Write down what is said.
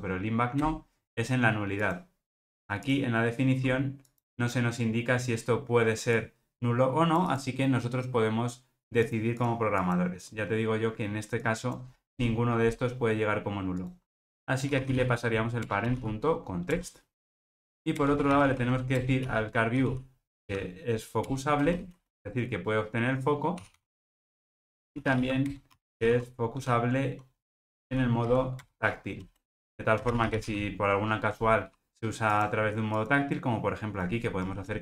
pero el lean back no, es en la nulidad. Aquí en la definición no se nos indica si esto puede ser nulo o no, así que nosotros podemos decidir como programadores. Ya te digo yo que en este caso ninguno de estos puede llegar como nulo. Así que aquí le pasaríamos el parent.context. Y por otro lado le tenemos que decir al CarView que es focusable, es decir, que puede obtener el foco. Y también que es focusable en el modo táctil. De tal forma que si por alguna casual se usa a través de un modo táctil, como por ejemplo aquí, que podemos hacer